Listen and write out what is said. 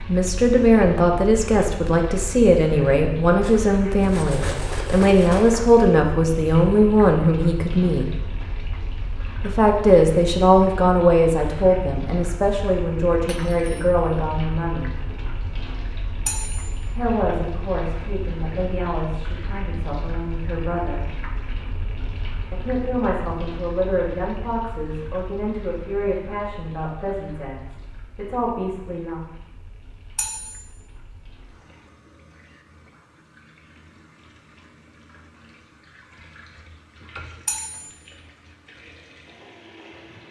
Mr. de Baron thought that his guest would like to see, at any rate, one of his own family, and Lady Alice Holdenough was the only one whom he could meet. The fact is, they should all have gone away as I told them, and especially when George had married the girl and got her money. There was, of course, hoping that Lady Alice should find herself alone with her brother. I can't throw myself into a litter of young foxes or get into a fury of passion about pheasants' eggs. It's all beastly enough.